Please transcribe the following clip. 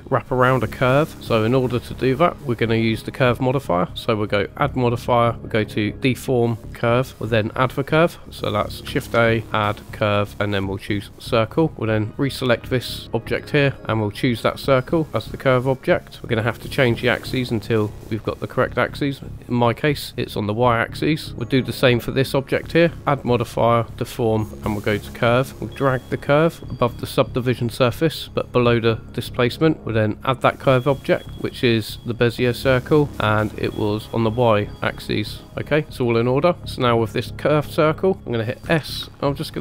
wrap around a curve. So in order to do that, we're going to use the curve modifier. So we'll go add modifier, we'll go to deform curve, we'll then add the curve. So that's Shift A, add curve, and then we'll choose circle. We'll then reselect this object here and we'll choose that circle as the curve object. We're going to have to change the axes until we've got the correct axes. In my case, it's on the Y axis. We'll do the same for this object here. Add modifier, deform, and we'll go to curve. We'll drag the curve above the subdivision surface but below the displacement. We'll then add that curve object, which is the Bezier circle, and it was on the Y axis. Okay, it's all in order. So now with this curved circle, I'm going to hit S. I'm just going